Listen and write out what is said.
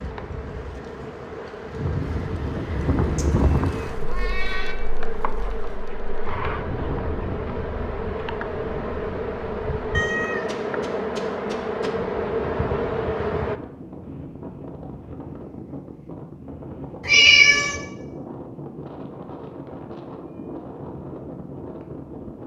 (no speech)